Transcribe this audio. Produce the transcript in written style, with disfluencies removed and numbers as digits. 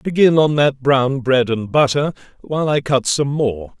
Begin on that brown bread and butter while I cut some more.